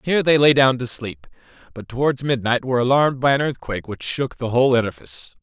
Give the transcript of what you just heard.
Here they lay down to sleep, but towards midnight were alarmed by an earthquake which shook the whole edifice.